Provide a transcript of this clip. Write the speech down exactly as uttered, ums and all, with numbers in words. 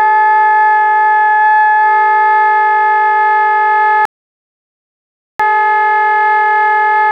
(no speech)